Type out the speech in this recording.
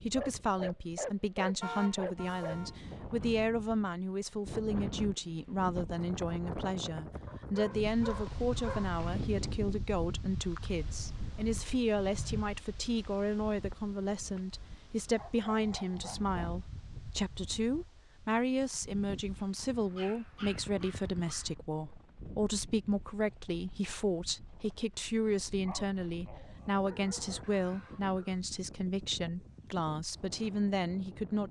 He took his fowling piece and began to hunt over the island, with the air of a man who is fulfilling a duty rather than enjoying a pleasure, and at the end of a quarter of an hour he had killed a goat and 2 kids. In his fear lest he might fatigue or annoy the convalescent, he stepped behind him to smile. Chapter 2. Marius, emerging from civil war, makes ready for domestic war. Or to speak more correctly, he fought. He kicked furiously internally, now against his will, now against his conviction. Glass, but even then he could not